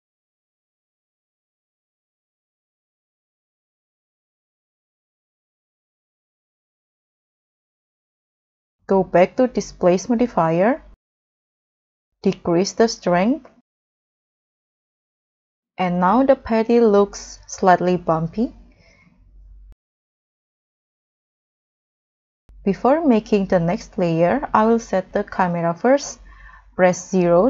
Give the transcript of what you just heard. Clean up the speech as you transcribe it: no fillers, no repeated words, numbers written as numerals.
Go back to Displace modifier, decrease the strength, and now the patty looks slightly bumpy. Before making the next layer, I will set the camera first. Press 0